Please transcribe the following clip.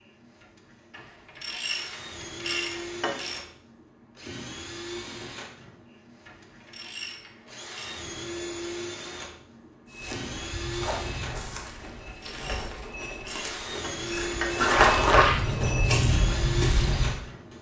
(no speech)